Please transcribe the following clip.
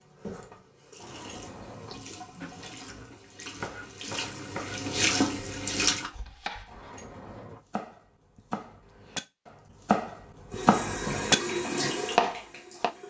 (no speech)